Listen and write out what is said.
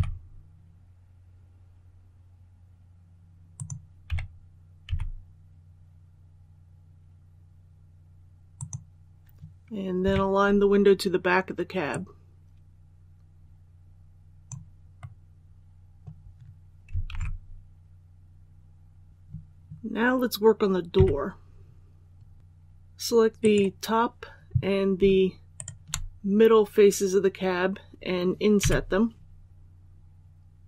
And then align the window to the back of the cab. Now let's work on the door. Select the top and the middle faces of the cab and inset them.